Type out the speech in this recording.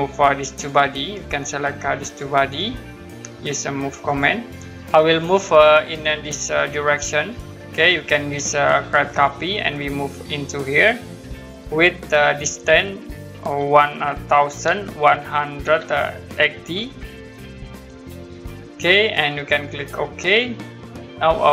For these two body, you can select these two body, use a move command. I will move in this direction. Okay, you can use grab copy and we move into here with distance 1180. Okay, and you can click OK. Now